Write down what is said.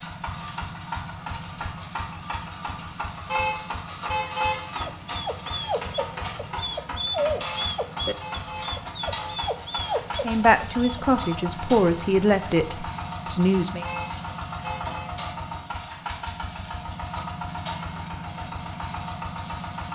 Came back to his cottage as poor as he had left it. This news made